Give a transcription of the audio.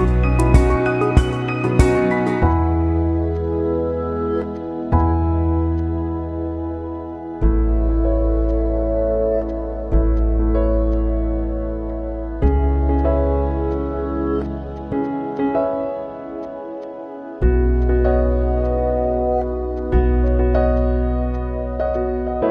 (no speech)